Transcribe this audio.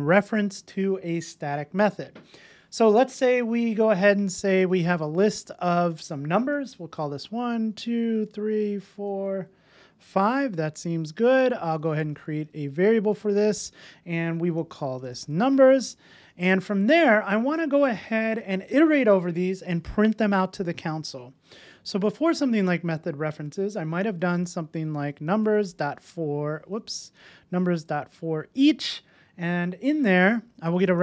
reference to a static method. So let's say we go ahead and say we have a list of some numbers. We'll call this 1, 2, 3, 4, 5. That seems good. I'll go ahead and create a variable for this, and we will call this numbers. And from there, I want to go ahead and iterate over these and print them out to the console. So before something like method references, I might have done something like numbers.for each. And in there, I will get a